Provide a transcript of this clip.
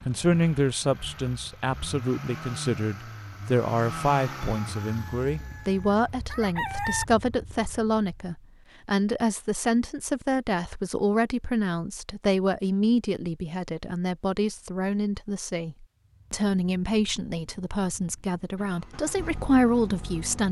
Concerning their substance absolutely considered, there are 5 points of inquiry. They were at length discovered at Thessalonica, and as the sentence of their death was already pronounced, they were immediately beheaded and their bodies thrown into the sea. Turning impatiently to the persons gathered around, does it require all of you standing